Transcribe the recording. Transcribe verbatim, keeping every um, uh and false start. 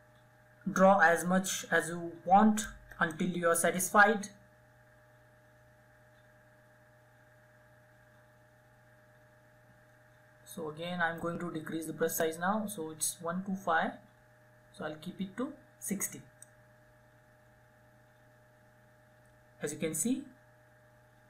Draw as much as you want until you are satisfied. So again I'm going to decrease the brush size now, so it's one twenty-five, so I'll keep it to sixty. As you can see,